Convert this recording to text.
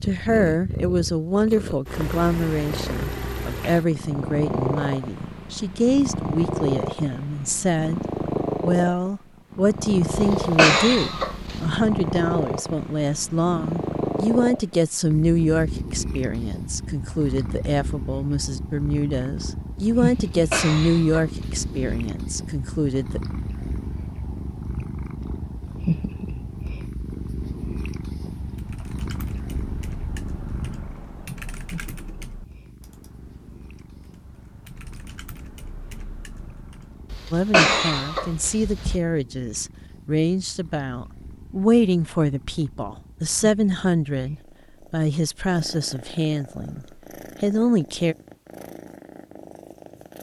To her, it was a wonderful conglomeration of everything great and mighty. She gazed weakly at him and said, "Well, what do you think you will do? $100 won't last long." "You want to get some New York experience," concluded the affable Mrs. Bermudez. "You want to get some New York experience," concluded the... Leavenworth Park and see the carriages ranged about, waiting for the people. The 700, by his process of handling, had only carried